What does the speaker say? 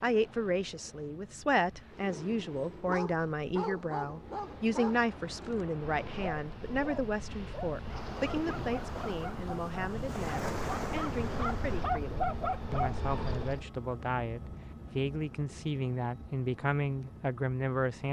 I ate voraciously, with sweat, as usual, pouring down my eager brow, using knife or spoon in the right hand, but never the Western fork, licking the plates clean in the Mohammedan manner, and drinking pretty freely. Myself on a vegetable diet, vaguely conceiving that in becoming a gramnivorous